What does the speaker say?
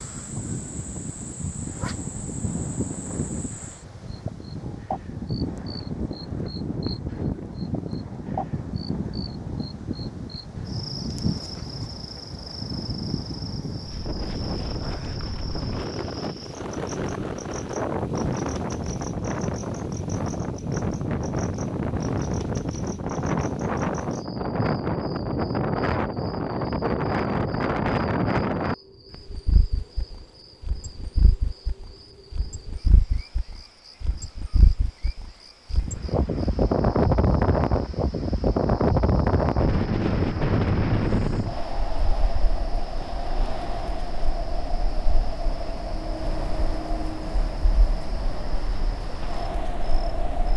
(no speech)